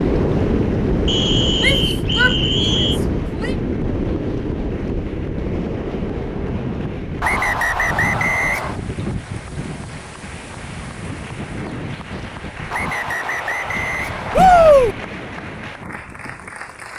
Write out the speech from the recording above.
(no speech)